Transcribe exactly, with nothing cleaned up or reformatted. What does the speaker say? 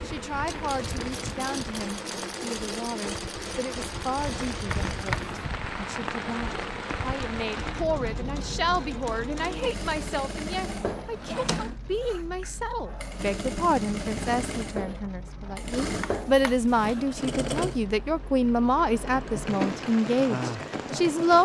She tried hard to reach down to him through the water, but it was far deeper than her, and she could not. I am made horrid, and I shall be horrid, and I hate myself, and yet I can't help being myself. Beg your pardon, Princess, returned her nurse politely, but it is my duty to tell you that your Queen Mamma is at this moment engaged. She's low.